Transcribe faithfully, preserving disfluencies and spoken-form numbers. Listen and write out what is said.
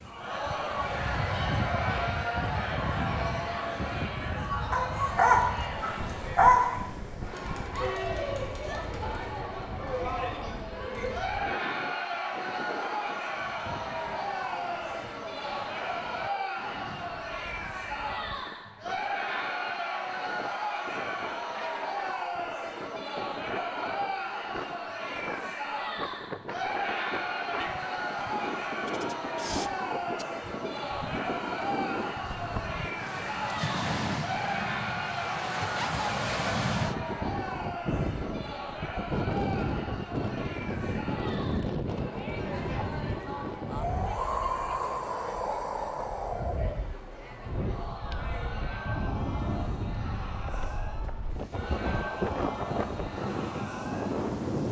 (no speech)